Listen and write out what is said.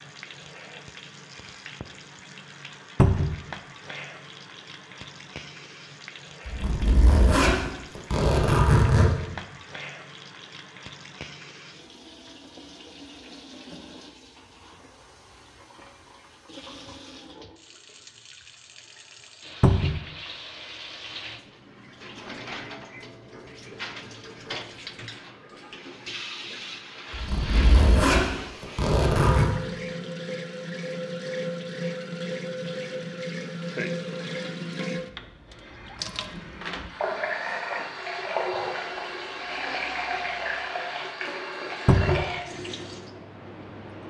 (no speech)